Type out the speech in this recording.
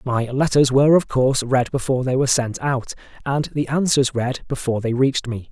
My letters were of course read before they were sent out, and the answers read before they reached me.